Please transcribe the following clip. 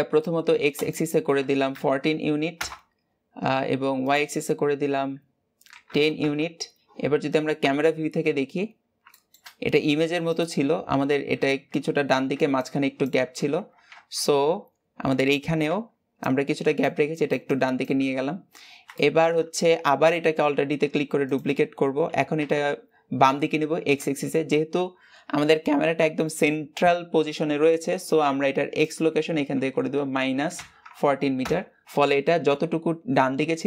প্রথমত x অ্যাক্সিসে করে দিলাম 14 ইউনিট এবং y অ্যাক্সিসে করে দিলাম 10 ইউনিট। এবার যদি আমরা ক্যামেরা ভিউ থেকে দেখি, এটা ইমেজের মতো ছিল, আমাদের এটা কিছুটা ডান দিকে মাঝখানে একটু গ্যাপ ছিল, সো আমাদের এইখানেও আমরা কিছুটা গ্যাপ রেখেছি, এটা একটু ডান দিকে নিয়ে গেলাম। এবার হচ্ছে আবার এটাকে অলরেডিতে ক্লিক করে ডুপ্লিকেট করব। এখন এটা বাম দিকে নেব এক্স অ্যাক্সিসে, যেহেতু আমাদের ক্যামেরাটা একদম সেন্ট্রাল পজিশনে রয়েছে, সো আমরা এটার এক্স লোকেশন এখান থেকে করে দেবো -14 মিটার। ফলে এটা যতটুকু ডান দিকে